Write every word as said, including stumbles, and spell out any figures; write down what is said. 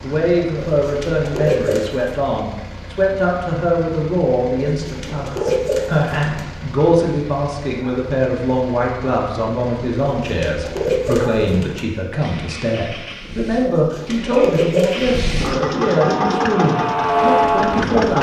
wave of her returning memory swept on, swept up to her with a roar the instant past, her hat gauzily basking with a pair of long white gloves on one of his armchairs, proclaimed that she had come to stare. Remember, you told me about this. Here, in this room, not twenty-four hours.